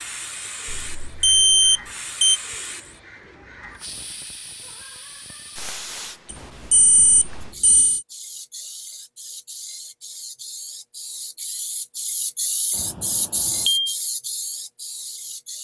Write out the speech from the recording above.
(no speech)